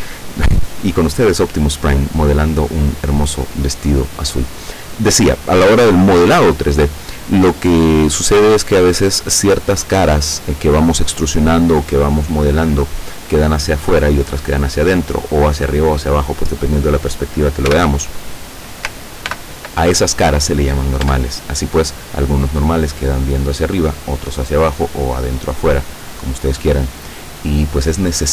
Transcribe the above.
Y con ustedes Optimus Prime modelando un hermoso vestido azul. Decía, a la hora del modelado 3D, lo que sucede es que a veces ciertas caras que vamos extrusionando o que vamos modelando quedan hacia afuera y otras quedan hacia adentro, o hacia arriba o hacia abajo, pues dependiendo de la perspectiva que lo veamos. A esas caras se le llaman normales. Así pues, algunos normales quedan viendo hacia arriba, otros hacia abajo o adentro afuera, como ustedes quieran. Y pues es necesario